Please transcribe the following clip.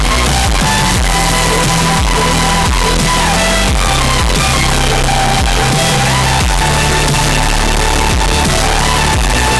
(no speech)